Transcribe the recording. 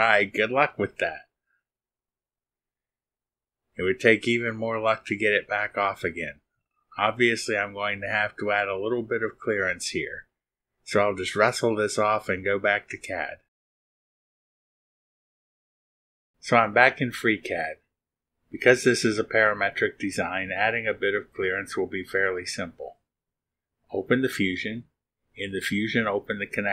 Alright, good luck with that. It would take even more luck to get it back off again. Obviously, I'm going to have to add a little bit of clearance here. So I'll just wrestle this off and go back to CAD. So I'm back in FreeCAD. Because this is a parametric design, adding a bit of clearance will be fairly simple. Open the Fusion. In the Fusion, open the Connect